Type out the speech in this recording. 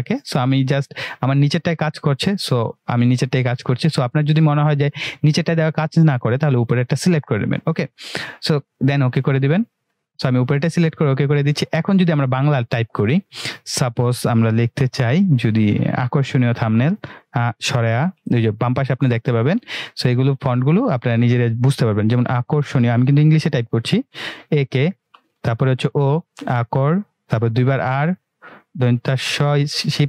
ওকে, so আমি just আমার নিচেরটায় কাজ করছে, সো আমি নিচেরটাই কাজ করছি। সো আপনার যদি মনে হয় যে নিচেরটা দেওয়া কাজ না করে তাহলে উপরে একটা সিলেক্ট করে নেবেন। ওকে, সো দেন ওকে করে দিবেন। সো আমি উপরেটা সিলেক্ট করে ওকে করে দিচ্ছি। এখন যদি আমরা বাংলা টাইপ করি, সাপোজ আমরা লিখতে চাই যদি আকর্ষণীয় থাম্বনেল সরেয়া, ওই যে বাম পাশে আপনি দেখতে পাবেন। সো এগুলো ফন্টগুলো আপনারা নিজেরা বুঝতে পারবেন। যেমন আকর্ষণীয়, আমি কিন্তু ইংলিশে টাইপ করছি, একে, তারপরে হচ্ছে ও, আকর, তারপর 2 বার আর, দন্তা শ, শিপ